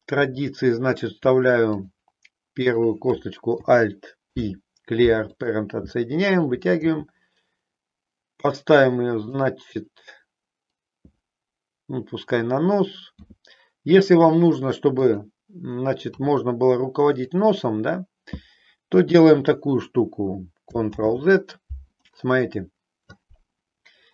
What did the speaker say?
традиции, значит, вставляю первую косточку Alt-P, Clear Parent отсоединяем, вытягиваем, поставим ее, значит, ну, пускай на нос. Если вам нужно, чтобы, значит, можно было руководить носом, да, то делаем такую штуку, Ctrl-Z, смотрите.